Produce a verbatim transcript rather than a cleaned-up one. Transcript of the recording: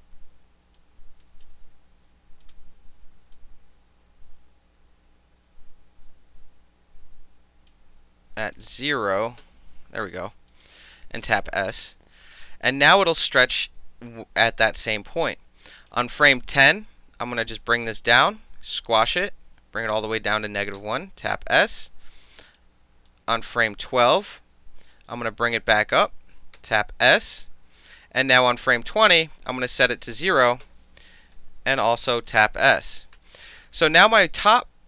at zero. There we go. And tap S. And now it'll stretch at that same point. On frame ten, I'm going to just bring this down, squash it, bring it all the way down to negative one, tap S. On frame twelve, I'm going to bring it back up, tap S. And now on frame twenty, I'm going to set it to zero and also tap S. So now my top